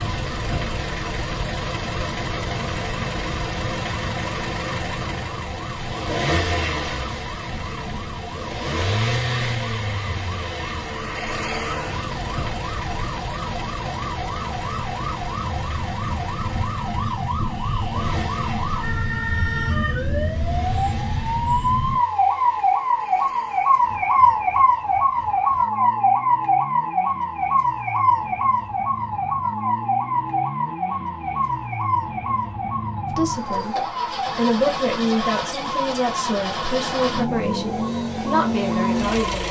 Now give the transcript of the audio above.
Discipline, in a book written without something of that sort of personal preparation, cannot be a very valuable one.